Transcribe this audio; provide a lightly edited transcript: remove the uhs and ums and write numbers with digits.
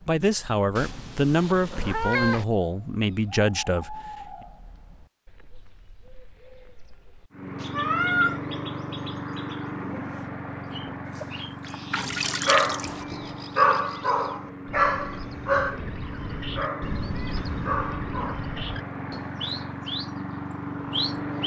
By this, however, the number of people in the whole may be judged of.